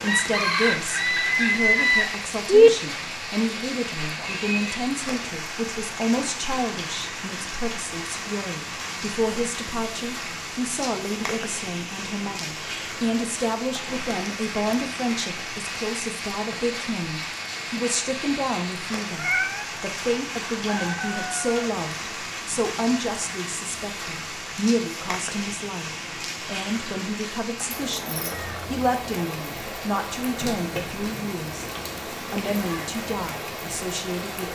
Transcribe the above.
Instead of this, he heard of her exaltation, and he hated her with an intense hatred which was almost childish in its purposeless fury. Before his departure, he saw Lady Ibbesleigh and her mother, and established with them a bond of friendship as close as that of their kin. He was stricken down with fever. The fate of the woman he had so loved, so unjustly suspected, nearly cost him his life, and when he recovered sufficiently, he left England, not to return for 3 years, a memory too dark associated with